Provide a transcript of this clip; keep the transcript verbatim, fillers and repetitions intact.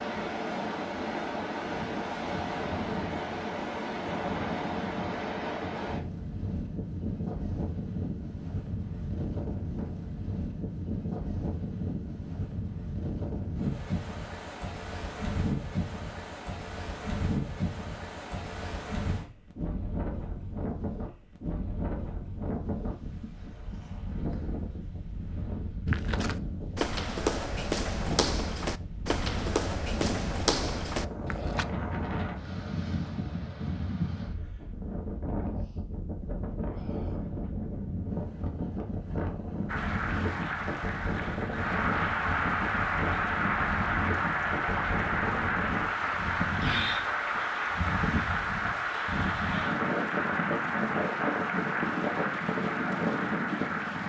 (no speech)